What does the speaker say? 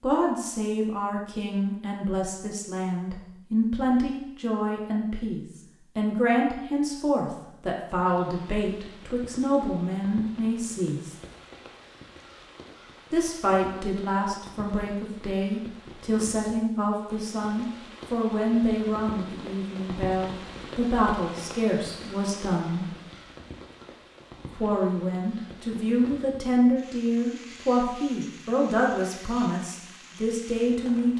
God save our King, and bless this land in plenty, joy, and peace, and grant henceforth that foul debate 'twixt noble men may cease. This fight did last from break of day till setting of the sun, for when they rung the evening bell, the battle scarce was done. Quarry went to view the tender deer, quoth he, Earl Douglas promised this day to meet